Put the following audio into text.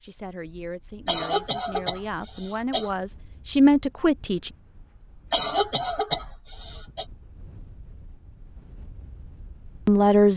She said her year at St. Mary's was nearly up, and when it was, she meant to quit teaching. Letters